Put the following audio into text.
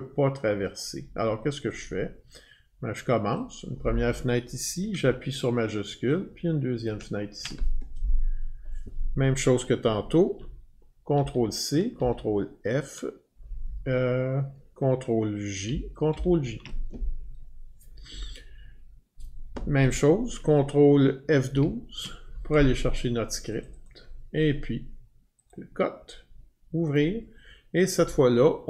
ne peux pas traverser. Alors, qu'est-ce que je fais? Ben, je commence. Une première fenêtre ici, j'appuie sur majuscule, puis une deuxième fenêtre ici. Même chose que tantôt. CTRL-C, CTRL-F, CTRL-J, CTRL-J. Même chose, CTRL-F12 pour aller chercher notre script. Et puis, cut, ouvrir. Et cette fois-là,